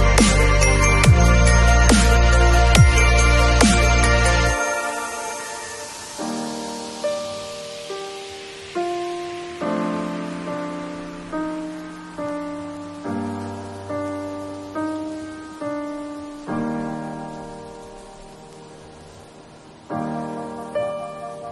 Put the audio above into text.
(no speech)